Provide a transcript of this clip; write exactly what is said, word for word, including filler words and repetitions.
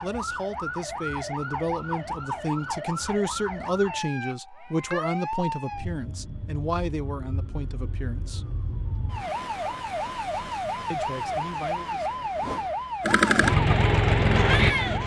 Let us halt at this phase in the development of the thing to consider certain other changes which were on the point of appearance, and why they were on the point of appearance. Any vital